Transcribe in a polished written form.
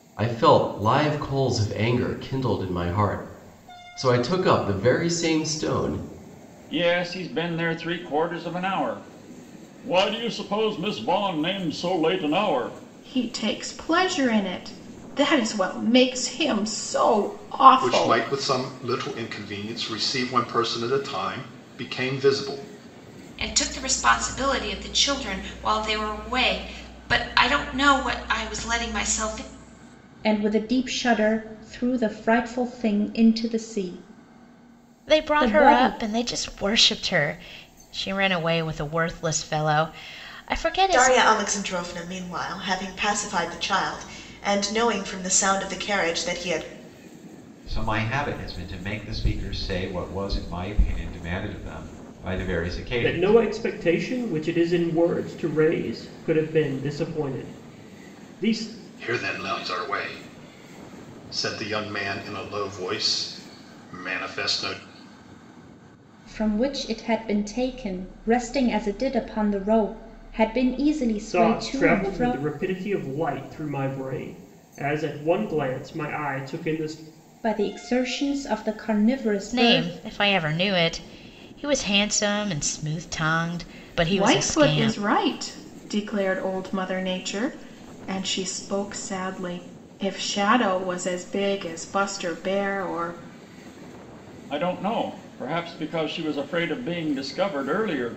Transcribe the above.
I felt live coals of anger kindled in my heart, so I took up the very same stone. Yes, he's been there 3/4 of an hour. Why do you suppose Miss Vaughn named so late an hour? He takes pleasure in it. That is what makes him so awful. Which might, with some little inconvenience, receive one person at a time, became visible. And took the responsibility of the children while they were away, but I don't know what I was letting myself in. And with a deep shudder, threw the frightful thing into the sea. They brought her up, and they just worshipped her. She ran away with a worthless fellow. I forget his... Darya Alexandrovna, meanwhile, having pacified the child, and knowing from the sound of the carriage that he had... So my habit has been to make the speakers say what was, in my opinion, demanded of them by the various occasions. That no expectation which it is in words to raise could have been disappointed. These... Here then lies our way, said the young man in a low voice, manifest no... From which it had been taken, resting as it did upon the rope, had been easily swayed to and fro. Thoughts traveled with the rapidity of light through my brain, as at one glance my eye took in this... By the exertions of the carnivorous name, if I ever knew it. He was handsome and smooth-tongued, but he was a scamp. Whitefoot is right, declared Old Mother Nature, and she spoke sadly. If Shadow was as big as Buster Bear or... I don't know. Perhaps because she was afraid of being discovered earlier.